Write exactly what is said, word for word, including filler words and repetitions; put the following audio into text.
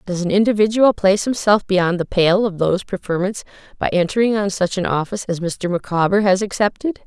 Does an individual place himself beyond the pale of those preferments by entering on such an office as Mister Micawber has accepted?